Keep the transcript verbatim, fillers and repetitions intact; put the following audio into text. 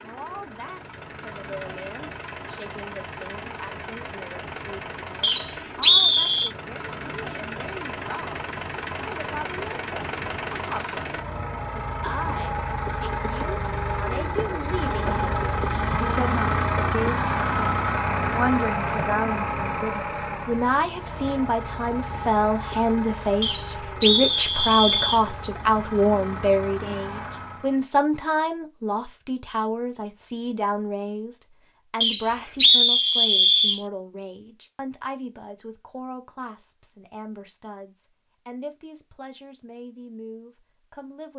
Oh, that, said the little man, shaking his finger at him in a reproving tone. Oh, that is very good and very well. I would rather know, sir. I have one. If I take you on a believing voyage. He said nothing, but gazed at the prince, wondering at her valiancy and goodness. When I have seen by time's fell hand defaced the rich proud cost of outworn buried age, when sometime lofty towers I see down raised, and brass eternal slave to mortal rage, hunt ivy buds with coral clasps and amber studs, and if these pleasures may thee move, come live